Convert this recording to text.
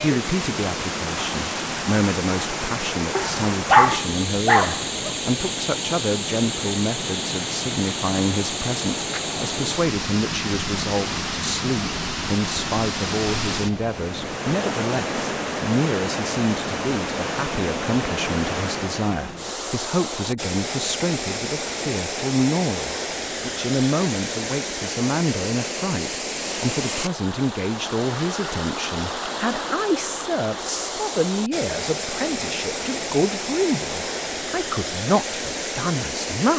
He repeated the application, murmured a most passionate salutation in her ear, and took such other gentle methods of signifying his presence as persuaded him that she was resolved to sleep, in spite of all his endeavours. Nevertheless, near as he seemed to be to the happy accomplishment of his desire, his hope was again frustrated with a fearful noise, which in a moment awaked his Amanda in a fright, and for the present engaged all his attention. Had I served 7 years' apprenticeship to good breeding, I could not have done as much.